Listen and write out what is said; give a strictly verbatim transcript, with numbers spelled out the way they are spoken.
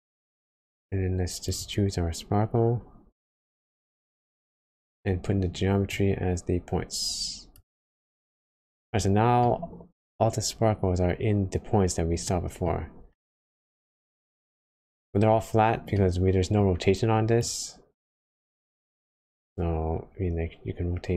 And then let's just choose our sparkle and put in the geometry as the points. Alright, so now all the sparkles are in the points that we saw before. But they're all flat because we, there's no rotation on this. So I mean, like, you can rotate